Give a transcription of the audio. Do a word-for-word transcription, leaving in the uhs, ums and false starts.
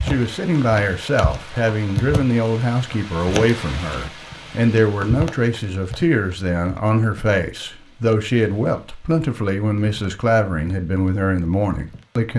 She was sitting by herself, having driven the old housekeeper away from her, and there were no traces of tears then on her face, though she had wept plentifully when Missus Clavering had been with her in the morning.